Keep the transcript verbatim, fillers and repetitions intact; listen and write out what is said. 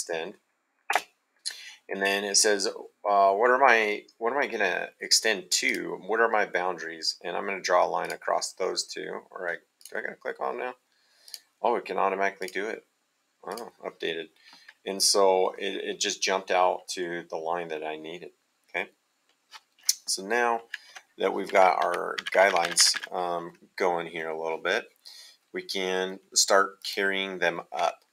extend. And then it says, uh, what am I, what am I going to extend to? What are my boundaries? And I'm going to draw a line across those two. All right. Do I got to click on now? Oh, it can automatically do it. Oh, updated. And so it, it just jumped out to the line that I needed. Okay. So now that we've got our guidelines um, going here a little bit, we can start carrying them up.